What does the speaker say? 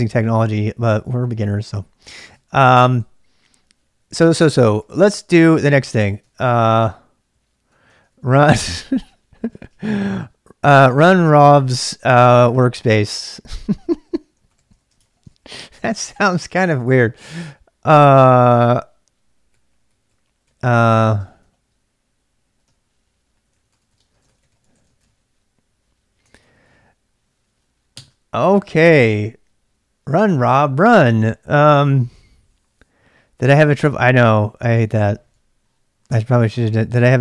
technology, but we're beginners, so. So let's do the next thing. Run Rob's workspace. That sounds kind of weird. Okay. Run, Rob, run. Did I have a trouble? I know. I hate that. I probably should have. Did I have